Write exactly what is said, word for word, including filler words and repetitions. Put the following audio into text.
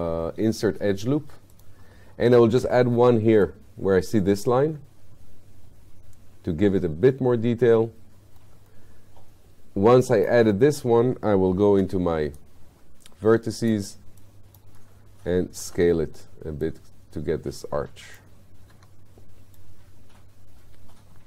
uh, insert edge loop, and I will just add one here where I see this line to give it a bit more detail. Once I added this one, I will go into my vertices and scale it a bit to get this arch.